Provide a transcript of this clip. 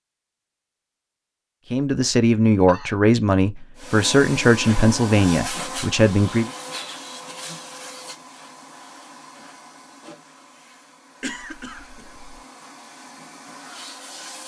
came to the city of New York to raise money for a certain church in Pennsylvania, which had been